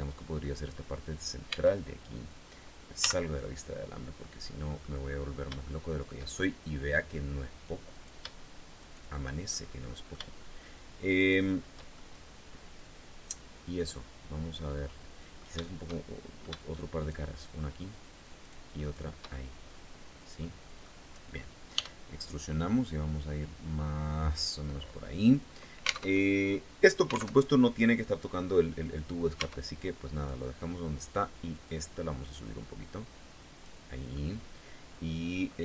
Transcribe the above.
digamos que podría ser esta parte central de aquí. Salgo de la vista de alambre porque si no me voy a volver más loco de lo que ya soy. Y vea que no es poco. Amanece que no es poco. Y eso, vamos a ver. Quizás un poco otro par de caras. Una aquí y otra ahí. ¿Sí? Bien. Extrusionamos y vamos a ir más o menos por ahí. Esto por supuesto no tiene que estar tocando el tubo de escape, así que pues nada, lo dejamos donde está y esta la vamos a subir un poquito ahí y